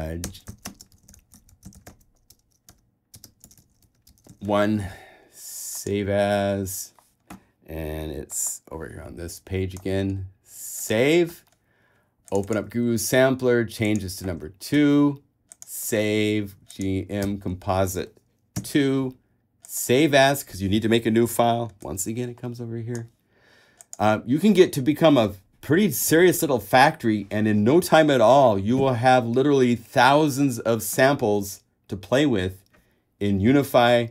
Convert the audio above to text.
one, save as, and it's over here on this page again. Save, open up Guru Sampler, change this to number 2, save, GM Composite 2, save as, because you need to make a new file. Once again, it comes over here. You can get to become a pretty serious little factory, and in no time at all, you will have literally thousands of samples to play with in Unify